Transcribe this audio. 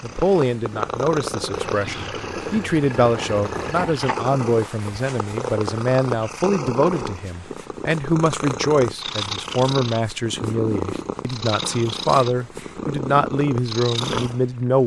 Napoleon did not notice this expression. He treated Balashëv not as an envoy from his enemy, but as a man now fully devoted to him, and who must rejoice at his former master's humiliation. He did not see his father, who did not leave his room, and admitted no